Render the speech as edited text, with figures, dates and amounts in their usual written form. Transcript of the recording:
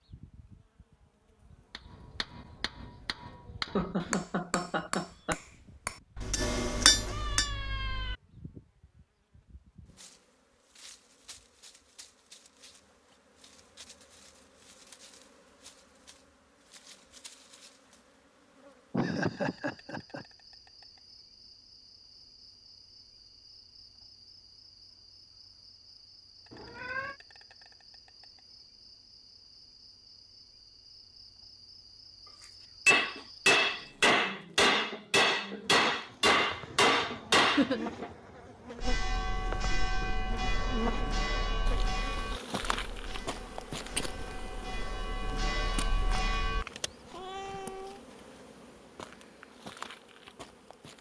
(no speech)